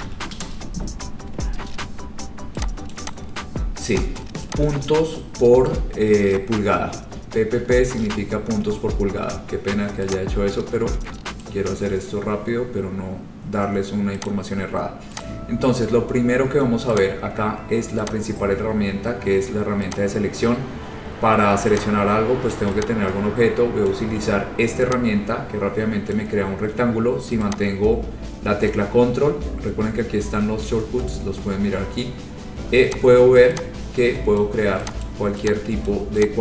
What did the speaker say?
Sí, puntos por pulgada. PPP significa puntos por pulgada. Qué pena que haya hecho eso, pero quiero hacer esto rápido, pero no darles una información errada. Entonces, lo primero que vamos a ver acá es la principal herramienta, que es la herramienta de selección. Para seleccionar algo, pues tengo que tener algún objeto. Voy a utilizar esta herramienta que rápidamente me crea un rectángulo. Si mantengo la tecla Control, recuerden que aquí están los shortcuts, los pueden mirar aquí. Puedo ver que puedo crear cualquier tipo de